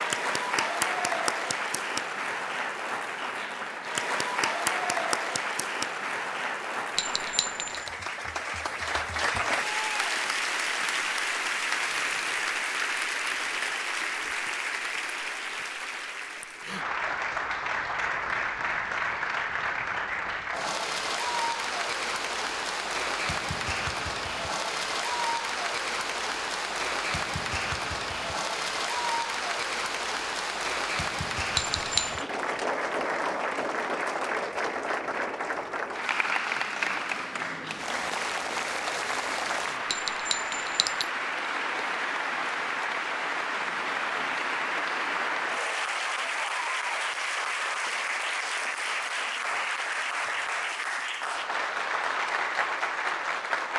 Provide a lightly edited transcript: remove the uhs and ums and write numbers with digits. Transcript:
(no speech)